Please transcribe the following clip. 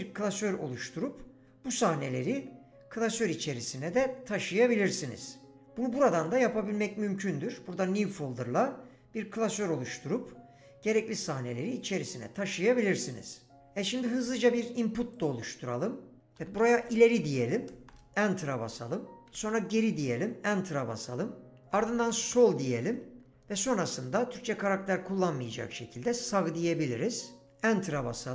bir klasör oluşturup bu sahneleri klasör içerisine de taşıyabilirsiniz. Bunu buradan da yapabilmek mümkündür. Burada New Folder'la bir klasör oluşturup gerekli sahneleri içerisine taşıyabilirsiniz. Şimdi hızlıca bir input da oluşturalım. Buraya ileri diyelim. Enter'a basalım. Sonra geri diyelim. Enter'a basalım. Ardından sol diyelim. Ve sonrasında Türkçe karakter kullanmayacak şekilde sağ diyebiliriz. Enter'a basalım.